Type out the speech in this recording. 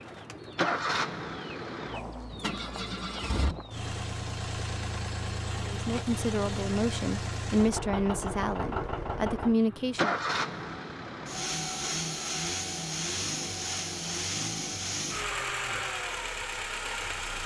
No considerable emotion in Mr. and Mrs. Allen at the communication.